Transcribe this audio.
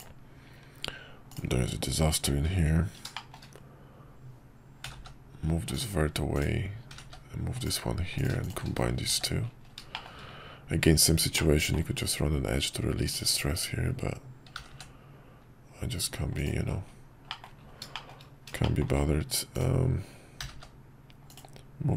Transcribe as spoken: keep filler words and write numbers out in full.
There's a disaster in here. Move this vert away and move this one here and combine these two. Again, same situation, you could just run an edge to release the stress here, but I just can't be, you know, can't be bothered. Um,